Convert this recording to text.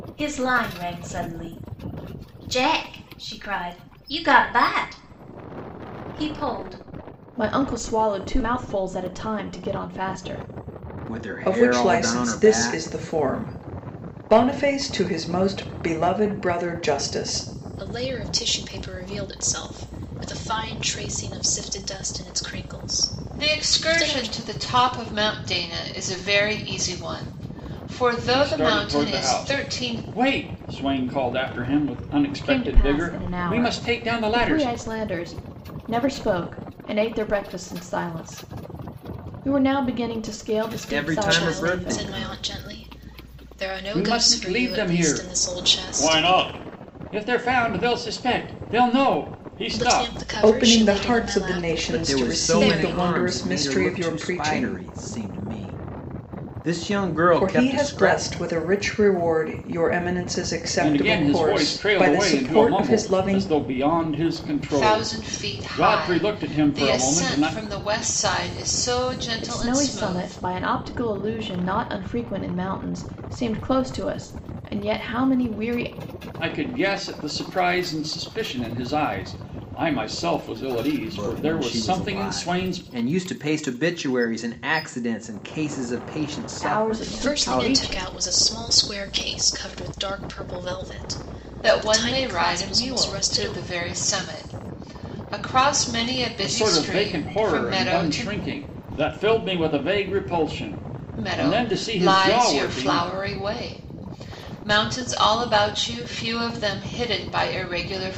His line rang suddenly. "Jack," she cried, "you got a bite." He pulled. My uncle swallowed 2 mouthfuls at a time to get on faster. Of which license this is the form. Boniface to his most beloved brother Justus. A layer of tissue paper revealed itself, with a fine tracing of sifted dust in its crinkles. The excursion to the top of Mount Dana is a very easy one, for though the mountain is 13... Wait! Swain called after him with unexpected vigor. We must take down the ladders. The 3 Icelanders never spoke and ate their breakfast in silence. We were now beginning to scale the steep side, said my aunt gently. There are no ghosts for you, at least in this old chest. Why not? If they're found, they'll suspect. They'll know. He stopped. Opening the hearts of the nations to receive the wondrous mystery of your preaching. Seemed to me. This young girl for he has blessed with a rich reward your eminence's acceptable course by the support of his loving, as though beyond his control. 1,000 feet high. Godfrey looked at him for a moment. The ascent from the west side is so gentle and smooth. The snowy summit, by an optical illusion not unfrequent in mountains, seemed close to us, and yet how many weary... I could guess at the surprise and suspicion in his eyes. I myself was ill at ease, for there was something in Swain's... And used to paste obituaries and accidents and cases of patient suffering. The first thing it took out was a small square case covered with dark purple velvet. That one may ride a mule to the very summit. Across many a busy stream, from meadow to shrinking, that filled me with a vague repulsion. Meadow and then to see his lies your flowery way. Mountains all about you, few of them hidden by irregular